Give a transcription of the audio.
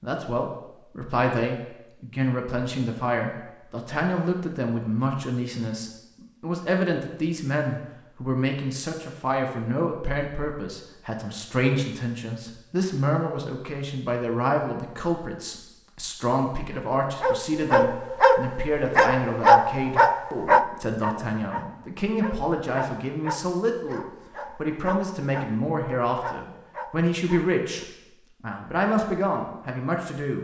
"That's well," replied they, again replenishing the fire. D'Artagnan looked at them with much uneasiness. It was evident that these men, who were making such a fire for no apparent purpose, had some strange intentions. This murmur was occasioned by the arrival of the culprits. A strong picket of archers preceded them, and appeared at the angle of the arcade. "Oh," said D'Artagnan, "the king apologized for giving me so little, but he promised to make it more hereafter, when he should be rich. But I must be gone, having much to do.